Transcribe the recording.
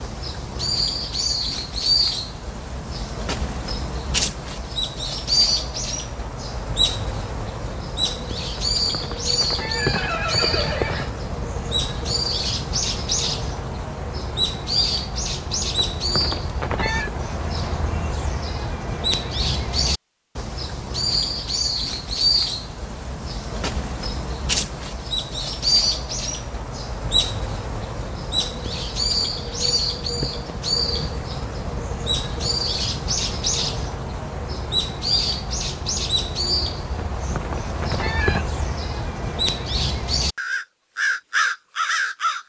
(no speech)